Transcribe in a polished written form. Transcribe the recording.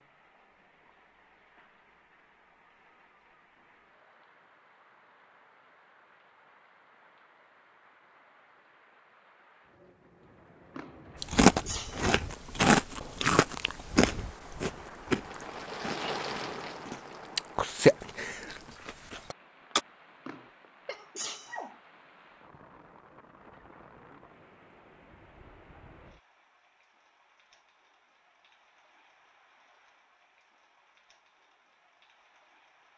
(no speech)